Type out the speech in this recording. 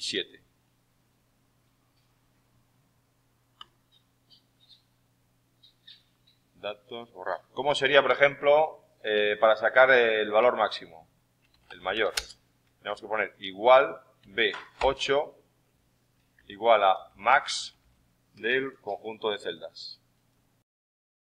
7. Datos, borrar. ¿Cómo sería, por ejemplo, para sacar el valor máximo? El mayor. Tenemos que poner igual B8 igual a max del conjunto de celdas.